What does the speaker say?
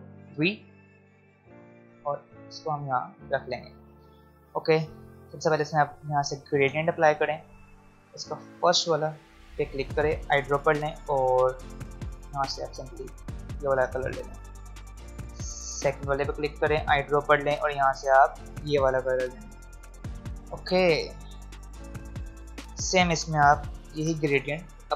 We और इसको हम यहाँ रख लेंगे। ओके, सबसे पहले इसमें आप यहाँ से ग्रेडियंट अप्लाई करें, इसका फर्स्ट वाला पे क्लिक करें, आई ड्रॉपर लें और यहाँ से आप सिंपली ये वाला कलर ले लें। सेकंड वाले पे क्लिक करें, आई ड्रॉपर लें और यहाँ से आप ये वाला कलर लें। ओके, सेम इसमें आप यही ग्रेडियंट